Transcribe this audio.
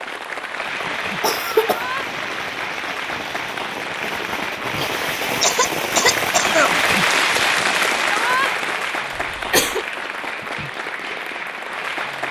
(no speech)